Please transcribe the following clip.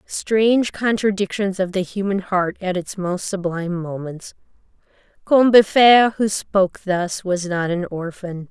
strange contradictions of the human heart at its most sublime moments. Combeferre, who spoke thus, was not an orphan.